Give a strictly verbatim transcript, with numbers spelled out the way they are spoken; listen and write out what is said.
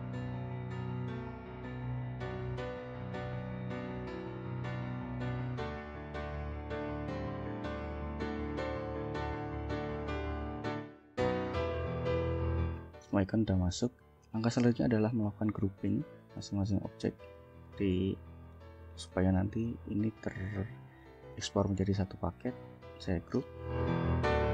Semua icon sudah masuk. Langkah selanjutnya adalah melakukan grouping masing-masing objek di supaya nanti ini terekspor menjadi satu paket. Saya group.